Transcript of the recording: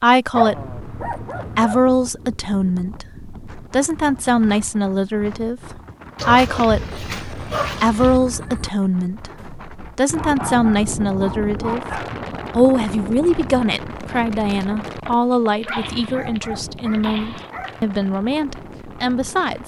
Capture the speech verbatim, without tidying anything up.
I call it Averil's Atonement. Doesn't that sound nice and alliterative? I call it Averil's Atonement. Doesn't that sound nice and alliterative? Oh, have you really begun it? Cried Diana, all alight with eager interest in the moment. I've been romantic, and besides,